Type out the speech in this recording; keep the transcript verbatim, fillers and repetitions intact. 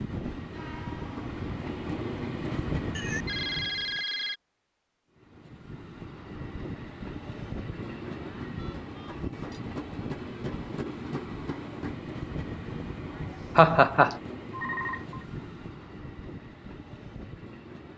Ha ha ha.